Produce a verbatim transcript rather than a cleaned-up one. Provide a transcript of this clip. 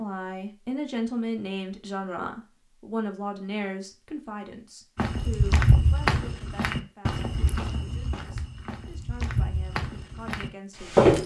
lie in a gentleman named Jean Roi, one of Laudonniere's confidants, who, less with the best facts of business, is charmed by him and plotting against his